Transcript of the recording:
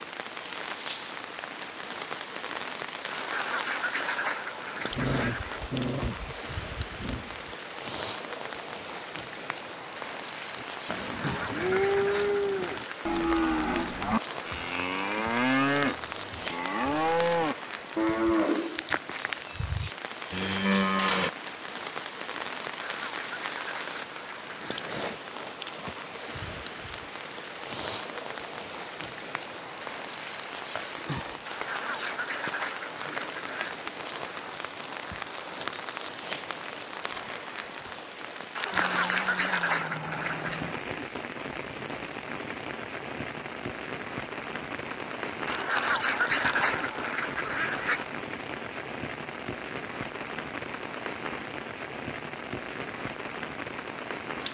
(no speech)